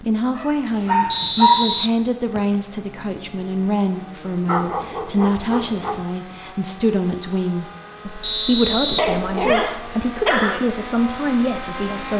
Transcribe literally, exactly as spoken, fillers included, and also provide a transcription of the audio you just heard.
In Halfway Home, Nicholas handed the reins to the coachman and ran, for a moment, to Natasha's sleigh and stood on its wing. He would hardly hear my voice, and he couldn't be here for some time yet, as he has so